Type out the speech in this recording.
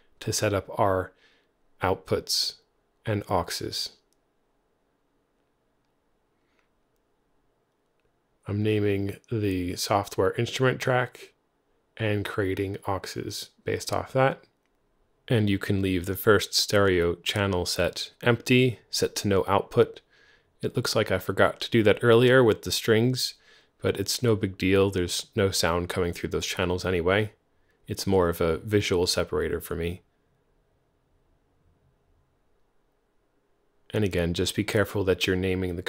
to set up our outputs and auxes. I'm naming the software instrument track and creating auxes based off that. And you can leave the first stereo channel set empty, set to no output. It looks like I forgot to do that earlier with the strings, but it's no big deal. There's no sound coming through those channels anyway. It's more of a visual separator for me. And again, just be careful that you're naming the